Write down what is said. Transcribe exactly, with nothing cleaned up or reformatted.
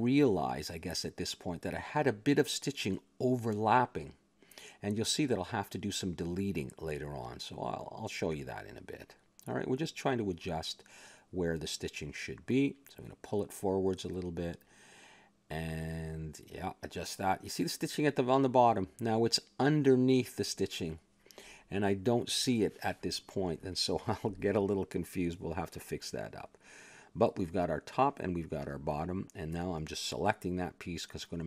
realize, I guess at this point, that I had a bit of stitching overlapping, and you'll see that I'll have to do some deleting later on, so I'll, I'll show you that in a bit. All right, we're just trying to adjust where the stitching should be, so I'm going to pull it forwards a little bit, and yeah, adjust that. You see the stitching at the on the bottom. Now it's underneath the stitching, and I don't see it at this point, and so I'll get a little confused. We'll have to fix that up. But we've got our top and we've got our bottom, and now I'm just selecting that piece because it's going to